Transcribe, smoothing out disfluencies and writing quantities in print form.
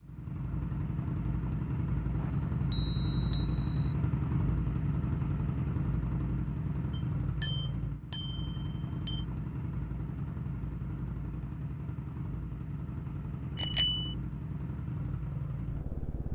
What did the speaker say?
(no speech)